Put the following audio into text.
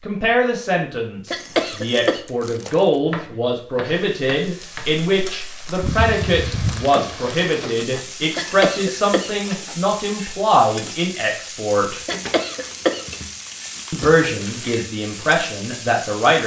Compare the sentence, "The export of gold was prohibited," in which the predicate "was prohibited" expresses something not implied in export. Version gives the impression that the writer